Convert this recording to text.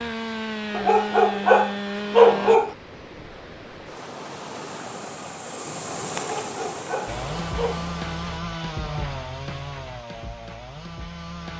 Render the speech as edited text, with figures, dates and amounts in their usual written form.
(no speech)